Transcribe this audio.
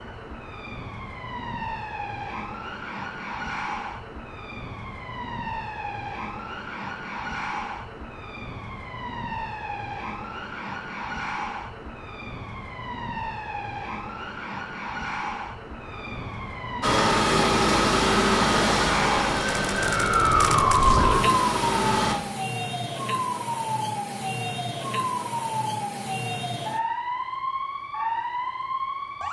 (no speech)